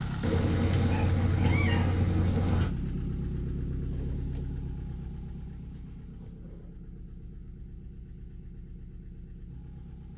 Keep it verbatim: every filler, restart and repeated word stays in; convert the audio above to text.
(no speech)